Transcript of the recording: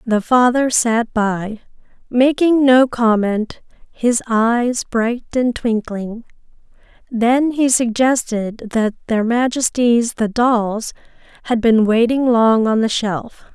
The father sat by, making no comment, his eyes bright and twinkling. Then he suggested that Their Majesties the dolls had been waiting long on the shelf.